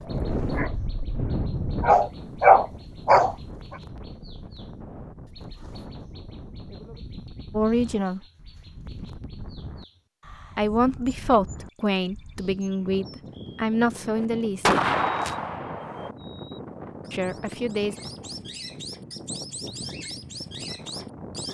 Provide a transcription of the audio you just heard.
Original. I won't be thought quaint to begin with. I'm not so in the least. Sure, a few days.